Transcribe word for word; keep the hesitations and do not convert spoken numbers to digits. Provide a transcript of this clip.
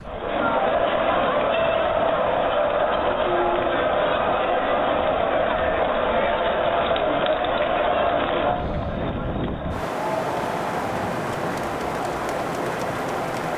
(no speech)